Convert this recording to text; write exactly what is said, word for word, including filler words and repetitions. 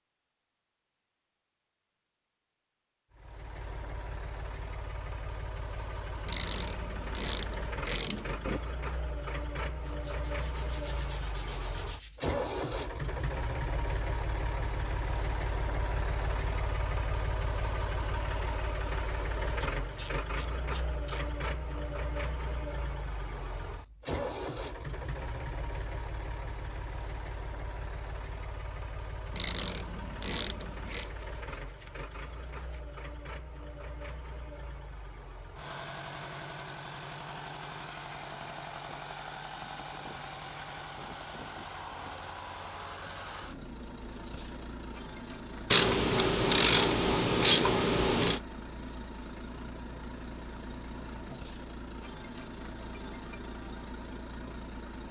(no speech)